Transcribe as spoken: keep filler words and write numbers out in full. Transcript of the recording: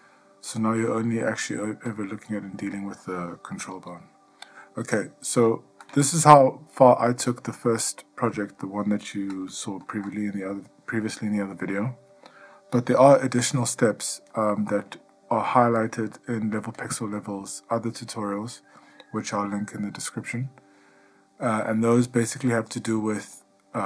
So now you're only actually ever looking at and dealing with the control bone. Okay, so this is how far I took the first project, the one that you saw previously in the other previously in the other video. But there are additional steps um, that are highlighted in Level Pixel Level's other tutorials, which I'll link in the description. Uh, and those basically have to do with